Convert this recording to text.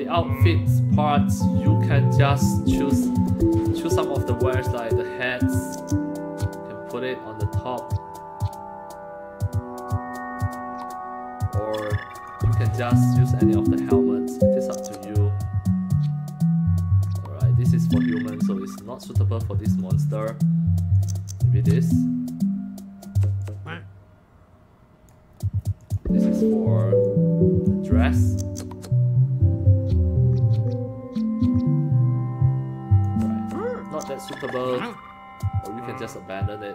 The outfits parts, you can just choose some of the wears like the hats. You can put it on the top, or you can just use any of the helmets. It is up to you. Alright, this is for humans, so it's not suitable for this monster. Maybe this. This is for the dress. Not that suitable, or you can just abandon it.